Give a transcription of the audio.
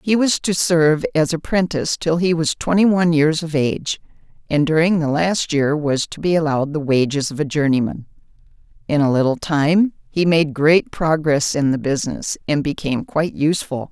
He was to serve as apprentice till he was 21 years of age, and during the last year was to be allowed the wages of a journeyman. In a little time, he made great progress in the business and became quite useful.